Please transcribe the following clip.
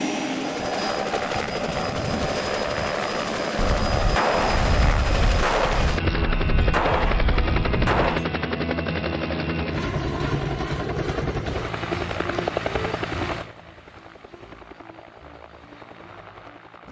(no speech)